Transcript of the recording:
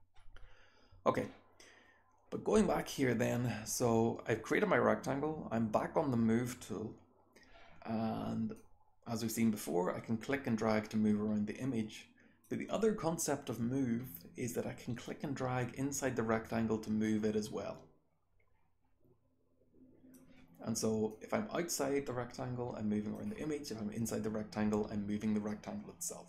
Okay, but going back here then, so I've created my rectangle, I'm back on the move tool, and as we've seen before, I can click and drag to move around the image. But the other concept of move is that I can click and drag inside the rectangle to move it as well. And so if I'm outside the rectangle, I'm moving around the image. If I'm inside the rectangle, I'm moving the rectangle itself.